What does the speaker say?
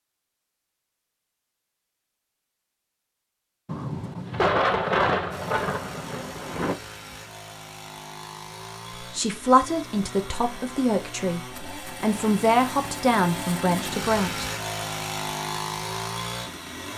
She fluttered into the top of the oak tree, and from there hopped down from branch to branch.